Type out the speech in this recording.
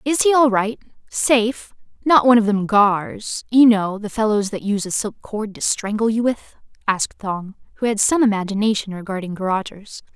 Is he all right? Safe? Not one of them gars, you know, the fellows that use a silk cord to strangle you with? Asked Thong, who had some imagination regarding garroters.